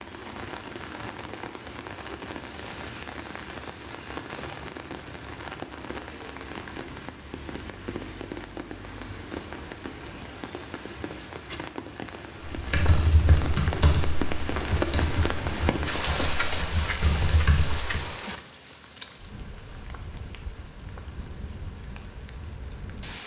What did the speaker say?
(no speech)